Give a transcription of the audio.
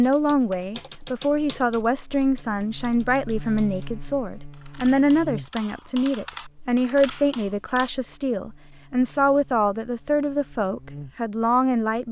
No long way before he saw the westering sun shine brightly from a naked sword, and then another sprang up to meet it, and he heard faintly the clash of steel, and saw withal that the third of the folk had long and light